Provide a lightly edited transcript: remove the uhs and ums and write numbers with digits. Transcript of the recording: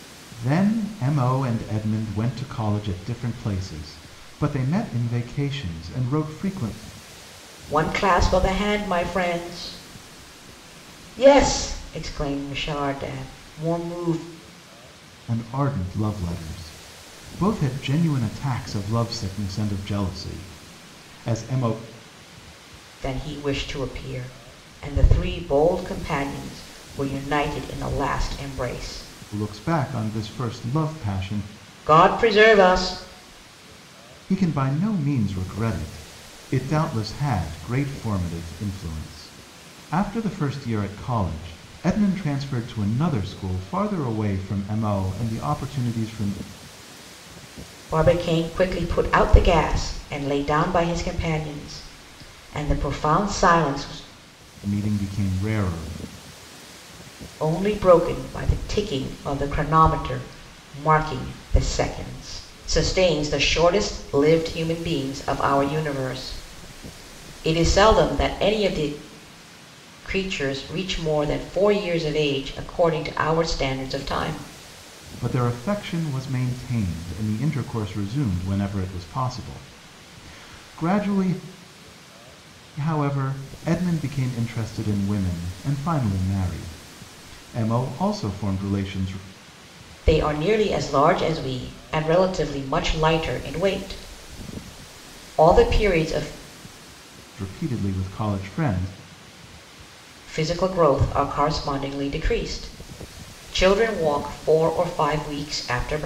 Then M.O. and Edmund went to college at different places, but they met in vacations and wrote frequently. One clasp of the hand, my friends. Yes, exclaimed Michel Ardan, more moved. And ardent love letters. Both had genuine attacks of lovesickness and of jealousy. As M.O. Then he wished to appear, and the three bold companions were united in a last embrace. Who looks back on this first love passion, God preserve us! He can by no means regret it. It doubtless had great formative influence. After the first year at college, Edmund transferred to another school farther away from M.O. and the opportunities from... Barbicane quickly put out the gas and lay down by his companions, and the profound silence was... The meeting became rarer, only broken by the ticking of the chronometer marking the seconds. Sustains the shortest lived human beings of our universe. It is seldom that any of the creatures reach more than 4 years of age according to our standards of time. But their affection was maintained and the intercourse resumed whenever it was possible. Gradually, however, Edmund became interested in women and finally married. M.O. also formed relations. They are nearly as large as we, and relatively much lighter in weight. All the periods of repeatedly with college friends, physical growth are correspondingly decreased. Children walk 4 or 5 weeks after birth.